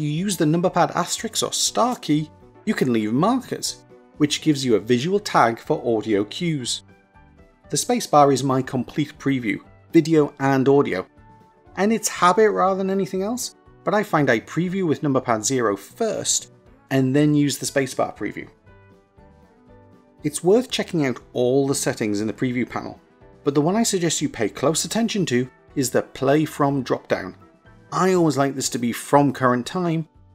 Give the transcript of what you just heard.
you use the number pad asterisk or star key, you can leave markers, which gives you a visual tag for audio cues. The spacebar is my complete preview, video and audio, and it's habit rather than anything else, but I find I preview with number pad 0 first, and then use the spacebar preview. It's worth checking out all the settings in the preview panel, but the one I suggest you pay close attention to is the Play From dropdown. I always like this to be from current time,